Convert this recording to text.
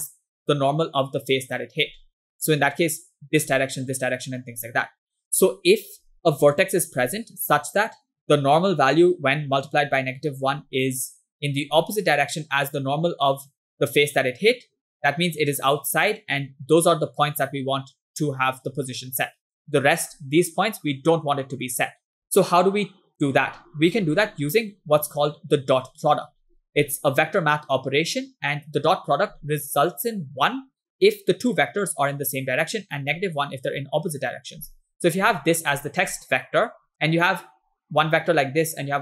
the normal of the face that it hit. So in that case, this direction, and things like that. So if a vertex is present such that the normal value when multiplied by -1 is in the opposite direction as the normal of the face that it hit, that means it is outside, and those are the points that we want to have the position set. The rest, these points, we don't want it to be set. So how do we do that? We can do that using what's called the dot product. It's a vector math operation, and the dot product results in 1 if the two vectors are in the same direction and -1 if they're in opposite directions. So if you have this as the text vector and you have one vector like this and you have